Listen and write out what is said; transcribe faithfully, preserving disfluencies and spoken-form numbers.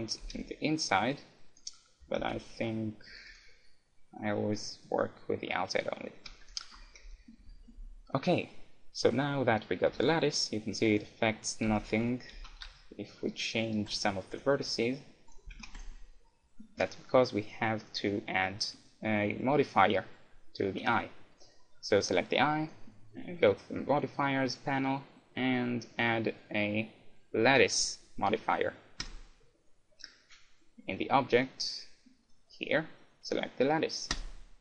in the inside, but I think I always work with the outside only. Okay, so now that we got the lattice, you can see it affects nothing if we change some of the vertices. That's because we have to add a modifier to the eye. So select the eye, go to the modifiers panel, and add a lattice modifier. In the object here, select the lattice.